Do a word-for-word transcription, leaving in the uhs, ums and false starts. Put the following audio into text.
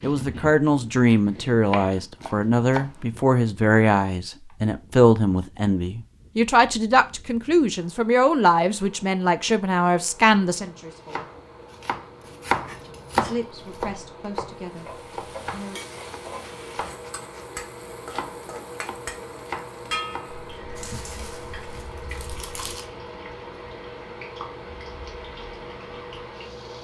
It was the Cardinal's dream materialized for another before his very eyes, and it filled him with envy. You try to deduct conclusions from your own lives, which men like Schopenhauer have scanned the centuries for. His lips were pressed close together.